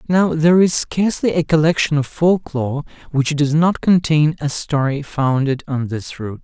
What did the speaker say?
Now, there is scarcely a collection of folklore which does not contain a story founded on this root.